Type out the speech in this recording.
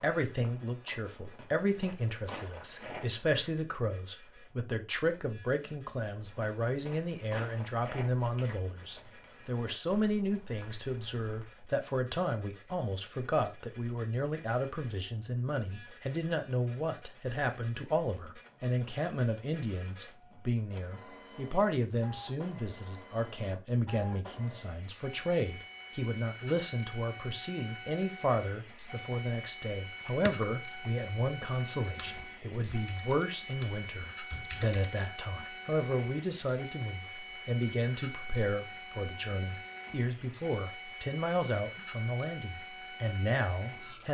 Everything looked cheerful. Everything interested us, especially the crows, with their trick of breaking clams by rising in the air and dropping them on the boulders. There were so many new things to observe that for a time we almost forgot that we were nearly out of provisions and money and did not know what had happened to Oliver. An encampment of Indians being near, a party of them soon visited our camp and began making signs for trade. He would not listen to our proceeding any farther before the next day. However, we had one consolation. It would be worse in winter than at that time. However, we decided to move and began to prepare for the journey. Years before, 10 miles out from the landing, and now